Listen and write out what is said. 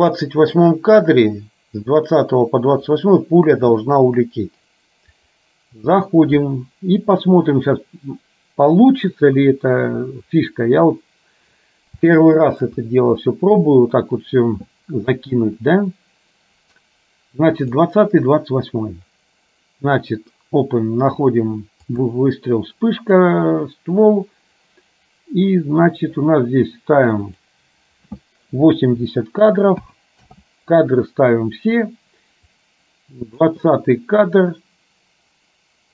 В 28 кадре с 20 по 28 пуля должна улететь. Заходим и посмотрим сейчас, получится ли эта фишка. Я вот первый раз это дело все пробую, вот так вот все закинуть, да. Значит, 20-28. Значит, open, находим выстрел, вспышка, ствол. И, значит, у нас здесь ставим 80 кадров. Кадры ставим все. 20 кадр.